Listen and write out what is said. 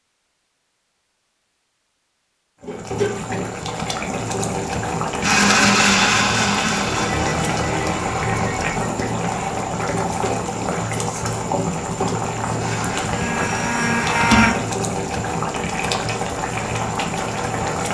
(no speech)